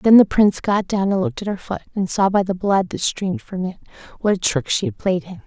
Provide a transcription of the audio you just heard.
Then the prince got down and looked at her foot, and saw by the blood that streamed from it what a trick she had played him.